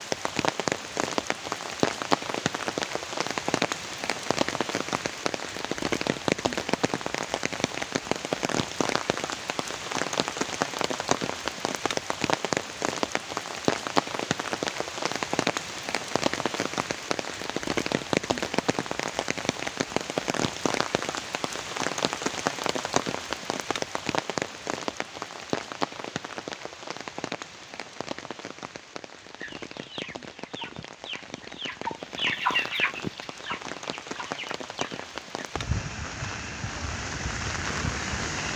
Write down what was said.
(no speech)